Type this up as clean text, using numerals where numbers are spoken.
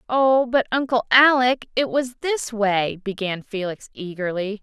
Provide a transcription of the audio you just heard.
"Oh, but Uncle Alec, it was this way," began Felix eagerly.